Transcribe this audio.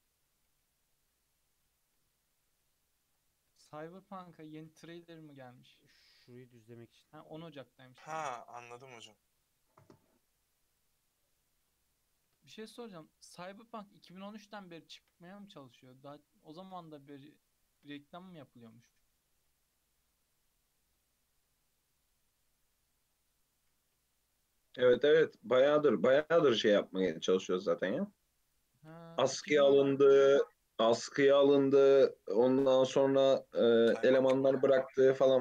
Cyberpunk'a yeni trailer mı gelmiş? Şurayı düzlemek için. Ha, 10 Ocak'taymış. Ha, anladım hocam. Bir şey soracağım. Cyberpunk 2013'ten beri çıkmaya mı çalışıyor? Daha o zaman da bir reklam mı yapılıyormuş? Evet, bayağıdır şey yapmaya çalışıyoruz zaten ya. Ha, askıya alındı, ondan sonra elemanlar bıraktı falan.